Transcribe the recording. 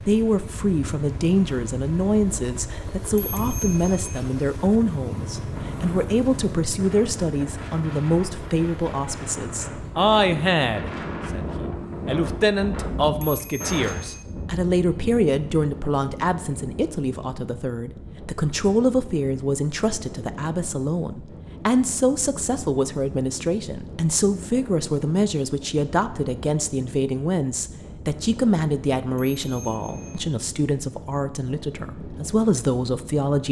They were free from the dangers and annoyances that so often menaced them in their own homes, and were able to pursue their studies under the most favorable auspices. "I had," said he, "a lieutenant of musketeers." At a later period, during the prolonged absence in Italy of Otto III, the control of affairs was entrusted to the abbess alone, and so successful was her administration, and so vigorous were the measures which she adopted against the invading Wends, that she commanded the admiration of all, of students of art and literature, as well as those of theology